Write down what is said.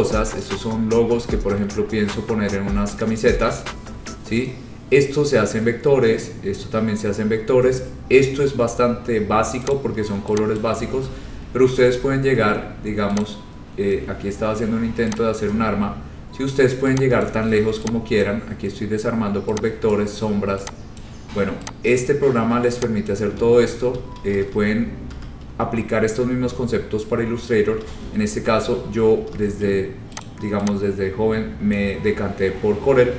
Estos son logos que, por ejemplo, pienso poner en unas camisetas, ¿sí? Esto se hace en vectores, esto también se hace en vectores. Esto es bastante básico porque son colores básicos, pero ustedes pueden llegar, digamos, aquí estaba haciendo un intento de hacer un arma. Si ustedes pueden llegar tan lejos como quieran. Aquí estoy desarmando por vectores, sombras. Bueno, este programa les permite hacer todo esto. Pueden aplicar estos mismos conceptos para Illustrator. En este caso yo desde joven me decanté por Corel,